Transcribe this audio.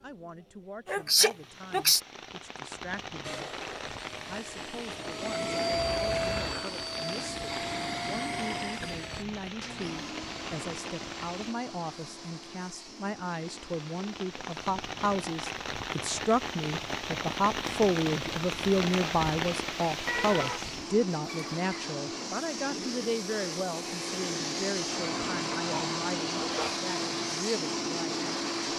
I wanted to watch him all the time, which distracted me. I suppose the ones I had missed it. One evening in 1892, as I stepped out of my office and cast my eyes toward one group of hop houses, it struck me that the hop foliage of a field nearby was off-color, did not look natural. But I got through the day very well, considering the very short time I had been riding. That is really right.